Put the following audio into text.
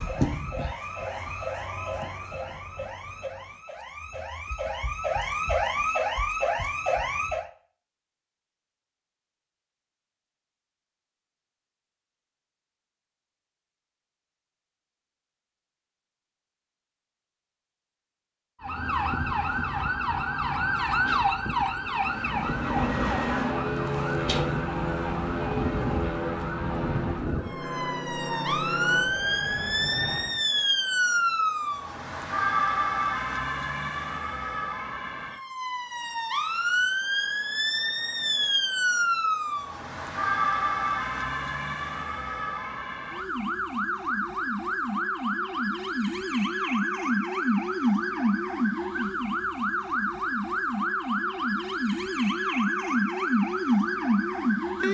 (no speech)